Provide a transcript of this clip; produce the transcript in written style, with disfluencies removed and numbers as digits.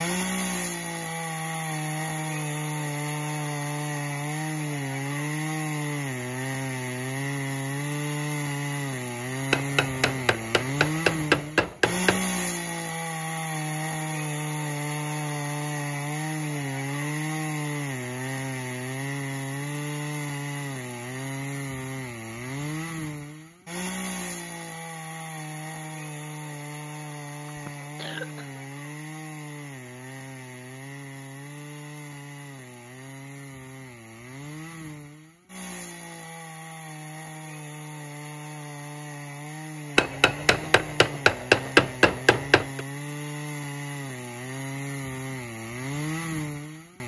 (no speech)